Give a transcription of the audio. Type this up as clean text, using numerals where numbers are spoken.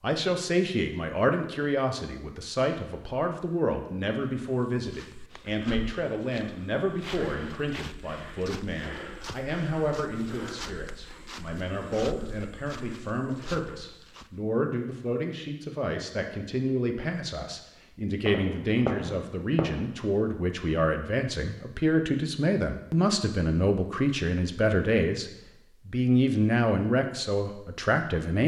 I shall satiate my ardent curiosity with the sight of a part of the world never before visited, and may tread a land never before imprinted by the foot of man. I am, however, in good spirits. My men are bold and apparently firm of purpose, nor do the floating sheets of ice that continually pass us, indicating the dangers of the region toward which we are advancing, appear to dismay them. He must have been a noble creature in his better days, being even now in wreck so attractive and amiable.